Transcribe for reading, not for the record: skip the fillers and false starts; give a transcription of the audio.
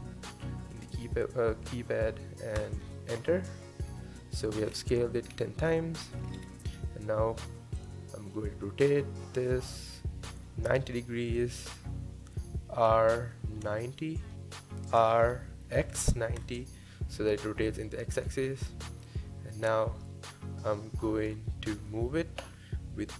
the keypad and enter. So we have scaled it 10 times, and now I'm going to rotate this 90 degrees, R90, RX90, so that it rotates in the x-axis. And now I'm going to move it with